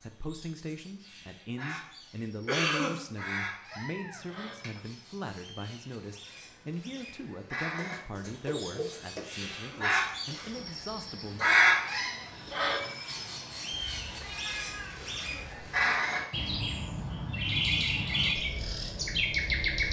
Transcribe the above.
at posting stations, at inns, and in the landowner's snuggery, maidservants had been flattered by his notice, and here too at the governor's party there were, as it seemed to Nicholas, an inexhaustible